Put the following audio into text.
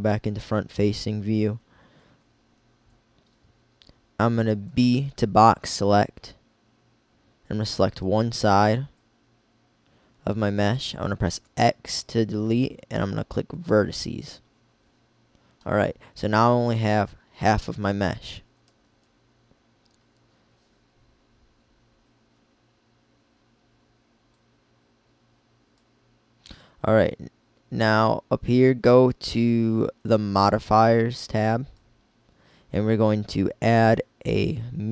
back into front facing view. I'm going to B to box select. I'm going to select one side of my mesh. I'm going to press X to delete, and I'm going to click vertices. Alright, so now I only have half of my mesh. Alright, now up here go to the modifiers tab, and we're going to add a